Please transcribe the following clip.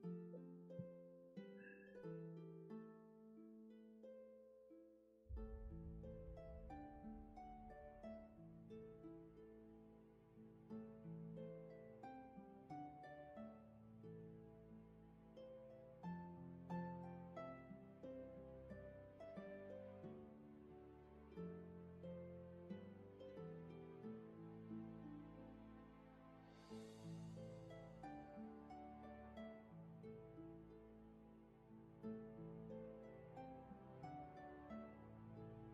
(no speech)